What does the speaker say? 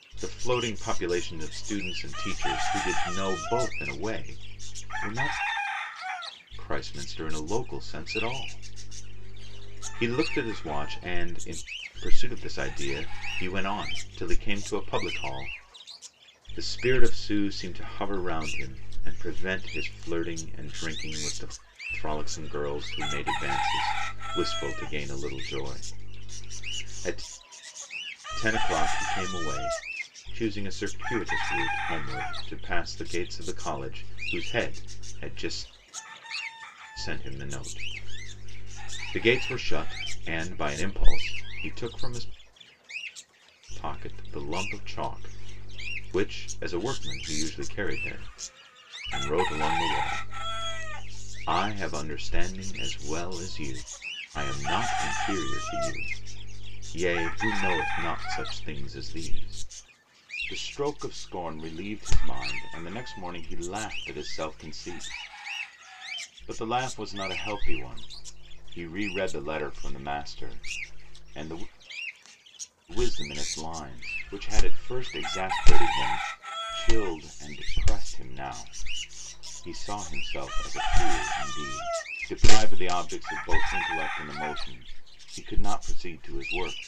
The floating population of students and teachers who did know both in a way were not Christminster in a local sense at all. He looked at his watch, and in pursuit of this idea, he went on, till he came to a public hall. The spirit of Sioux seemed to hover round him, and prevent his flirting and drinking with the frolicsome girls who made advances, wistful to gain a little joy. At 10 o'clock he came away, choosing a circuitous route homeward to pass the gates of the college, whose head had just sent him the note. The gates were shut, and by an impulse he took from his pocket the lump of chalk, which, as a workman, he usually carried there, and wrote along the wall, "I have understanding as well as you. I am not inferior to you. Yea, who knoweth not such things as these?" The stroke of scorn relieved his mind, and the next morning he laughed at his self-conceit. But the laugh was not a healthy one. He reread the letter from the master, and the wisdom in its lines, which had at first exasperated him, chilled and depressed him now. He saw himself as a fool indeed. Deprived of the objects of both intellect and emotion, he could not proceed to his work.